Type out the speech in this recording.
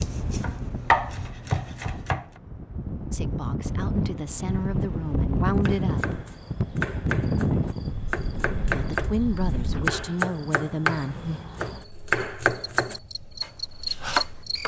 music box out into the center of the room and wound it up. Now the twin brothers wished to know whether the man